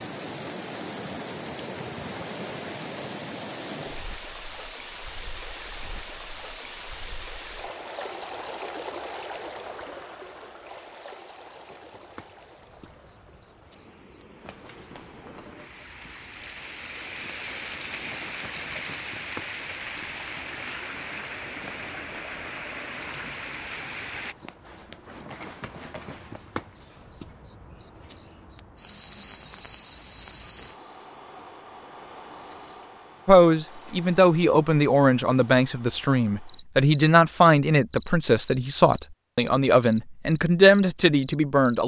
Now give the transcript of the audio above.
Suppose, even though he opened the orange on the banks of the stream, that he did not find in it the princess that he sought on the oven, and condemned Titty to be burned